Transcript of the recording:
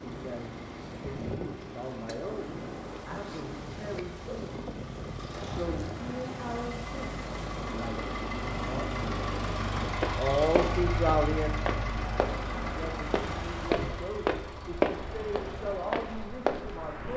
He said, on my own, I can carry things. So here's how it goes. Like, all through Joliet, that the TV shows, if you say to yourself, I'll be rich tomorrow.